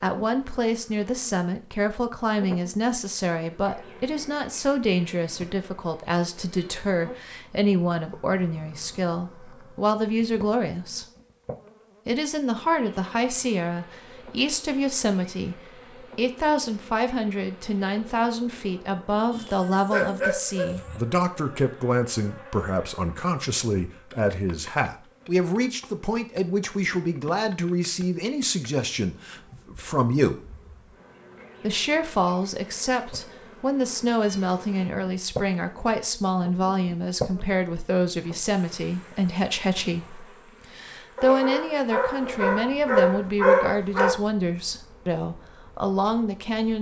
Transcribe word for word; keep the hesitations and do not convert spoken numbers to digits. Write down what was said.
At one place near the summit careful climbing is necessary, but it is not so dangerous or difficult as to deter any one of ordinary skill, while the views are glorious. It is in the heart of the High Sierra, east of Yosemite, eight thousand five hundred to nine thousand feet above the level of the sea. The doctor kept glancing, perhaps unconsciously, at his hat. We have reached the point at which we shall be glad to receive any suggestion from you. The sheer falls, except when the snow is melting in early spring, are quite small in volume as compared with those of Yosemite and Hetch Hetchy, though in any other country many of them would be regarded as wonders. Along the canyon